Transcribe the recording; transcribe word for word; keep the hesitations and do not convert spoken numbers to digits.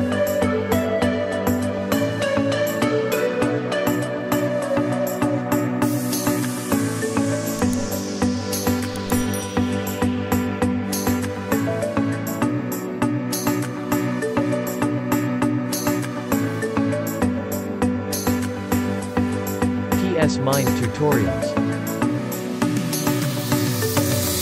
P S Mine tutorials.